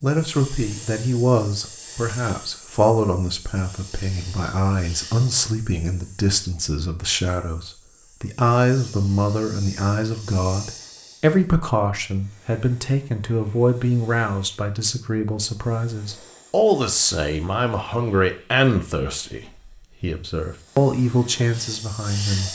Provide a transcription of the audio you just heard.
Let us repeat that he was, perhaps, followed on this path of pain by eyes unsleeping in the distances of the shadows, the eyes of the mother and the eyes of God. Every precaution had been taken to avoid being roused by disagreeable surprises. "All the same, I'm hungry and thirsty," he observed. All evil chances behind him,